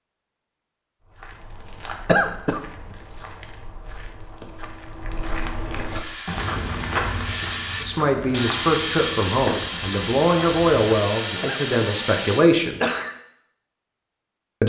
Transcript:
This might be his first trip from home, and the blowing of oil wells is incidental speculation.